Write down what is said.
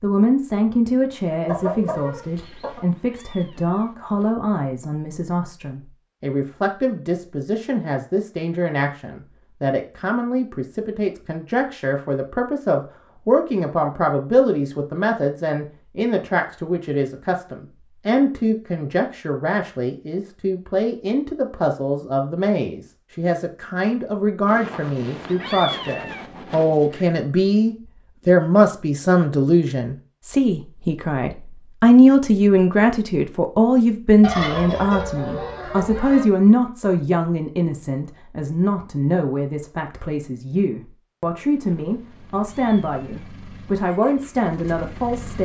The woman sank into a chair as if exhausted, and fixed her dark, hollow eyes on Mrs. Ostrom. A reflective disposition has this danger in action, that it commonly precipitates conjecture for the purpose of working upon probabilities with the methods and in the tracks to which it is accustomed. And to conjecture rashly is to play into the puzzles of the maze. She has a kind of regard for me through Crossjay. Oh, can it be? There must be some delusion. See, he cried, I kneel to you in gratitude for all you've been to me and are to me. I suppose you are not so young and innocent as not to know where this fact places you. You are true to me, I'll stand by you, but I won't stand another false